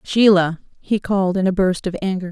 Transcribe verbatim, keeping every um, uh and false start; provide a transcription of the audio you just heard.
"Sheila!" he called in a burst of anger.